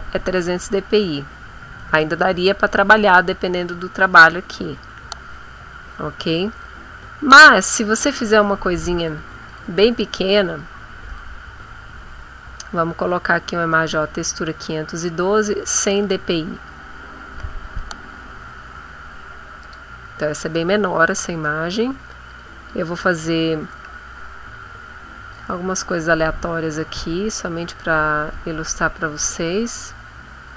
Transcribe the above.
é 300 dpi. Ainda daria para trabalhar, dependendo do trabalho aqui. Ok? Mas, se você fizer uma coisinha bem pequena, vamos colocar aqui uma imagem, ó, textura 512, 100 dpi. Então, essa é bem menor, essa imagem. Eu vou fazer algumas coisas aleatórias aqui, somente para ilustrar para vocês.